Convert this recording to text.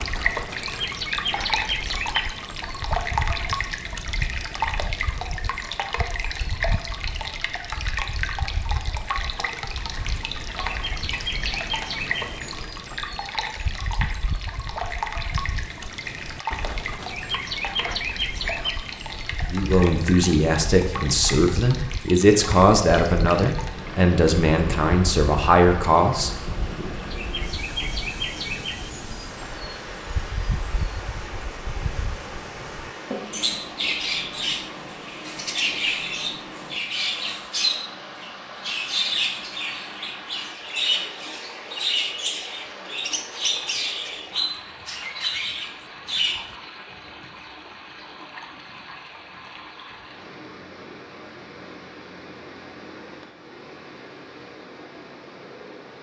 You grow enthusiastic and serve them? Is its cause that of another? And does mankind serve a higher cause?